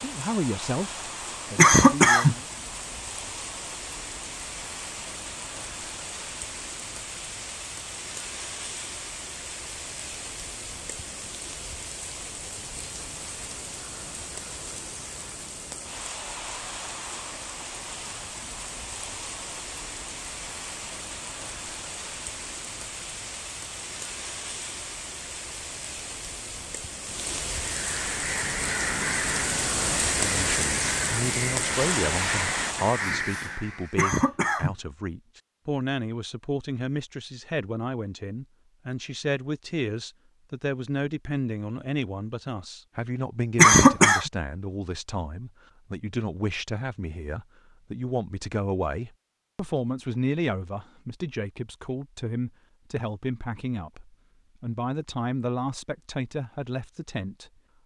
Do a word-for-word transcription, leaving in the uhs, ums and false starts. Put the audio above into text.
Don't hurry yourself. In Australia, one can hardly speak of people being out of reach. Poor Nanny was supporting her mistress's head when I went in, and she said with tears that there was no depending on anyone but us. Have you not been giving me to understand all this time that you do not wish to have me here, that you want me to go away? The performance was nearly over. Mister Jacobs called to him to help him packing up, and by the time the last spectator had left the tent,